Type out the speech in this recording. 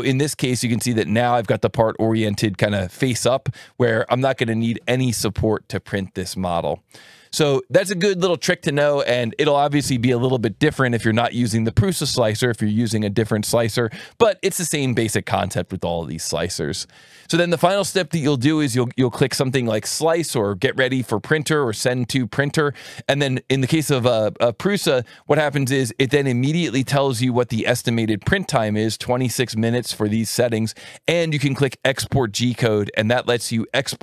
In this case, you can see that now I've got the part oriented kind of face up where I'm not going to need any support to print this model. So that's a good little trick to know, and it'll obviously be a little bit different if you're not using the Prusa slicer, if you're using a different slicer, but it's the same basic concept with all of these slicers. So then the final step that you'll do is you'll click something like slice or get ready for printer or send to printer. And then in the case of Prusa, what happens is it then immediately tells you what the estimated print time is, 26 minutes for these settings. And you can click export G-code, and that lets you export